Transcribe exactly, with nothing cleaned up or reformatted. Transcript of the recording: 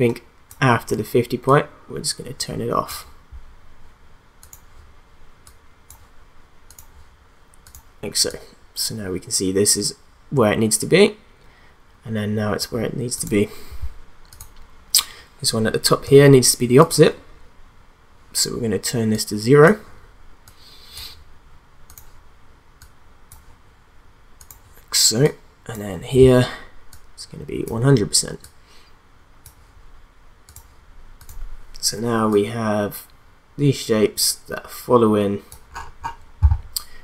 think after the fifty point, we're just going to turn it off. Like so. So now we can see this is where it needs to be, and then now it's where it needs to be. This one at the top here needs to be the opposite, so we're going to turn this to zero. Like so, and then here it's going to be one hundred percent. So now we have these shapes that are following